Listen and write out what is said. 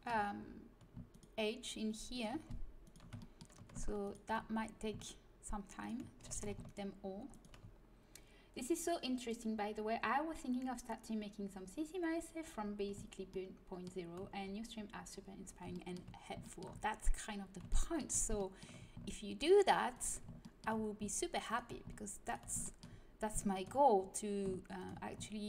H in here, so that might take some time to select them all. This is so interesting, by the way. I was thinking of starting making some CC myself from basically 0.0, and Ustream are super inspiring and helpful. That's kind of the point. So if you do that, I will be super happy, because that's my goal, to actually